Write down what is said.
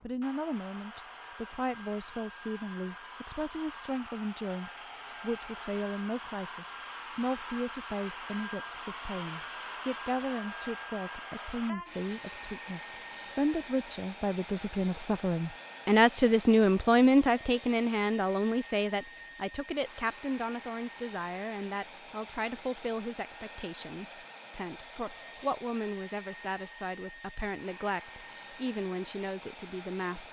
But in another moment, the quiet voice fell soothingly, expressing a strength of endurance which would fail in no crisis, nor fear to face any depths of pain, yet gathering to itself a poignancy of sweetness, rendered richer by the discipline of suffering. And as to this new employment I've taken in hand, I'll only say that I took it at Captain Donnithorne's desire, and that I'll try to fulfill his expectations. For what woman was ever satisfied with apparent neglect, even when she knows it to be the mask